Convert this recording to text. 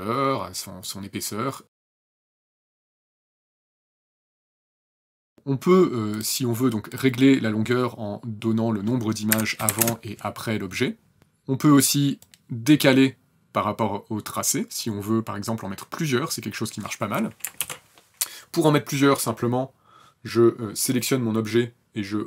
longueur, à son épaisseur. On peut, si on veut, donc régler la longueur en donnant le nombre d'images avant et après l'objet. On peut aussi décaler par rapport au tracé, si on veut par exemple en mettre plusieurs, c'est quelque chose qui marche pas mal. Pour en mettre plusieurs, simplement, je sélectionne mon objet et je